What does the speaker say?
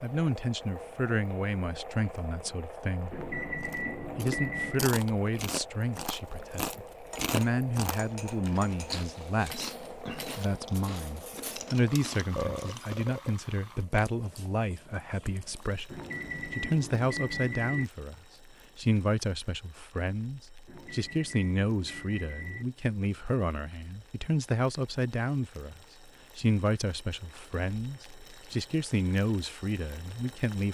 I have no intention of frittering away my strength on that sort of thing. It isn't frittering away the strength, she protested. The man who had little money has less. That's mine. Under these circumstances, I do not consider the battle of life a happy expression. She turns the house upside down for us. She invites our special friends. She scarcely knows Frida, and we can't leave her on our hands. She turns the house upside down for us. She invites our special friends. She scarcely knows Frida, and we can't leave